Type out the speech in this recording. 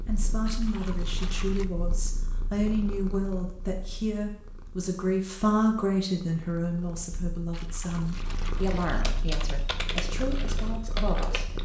And Spartan mother as she truly was, I only knew well that here was a grief far greater than her own loss of her beloved son. "Be alarmed," he answered, "as true as gods above us.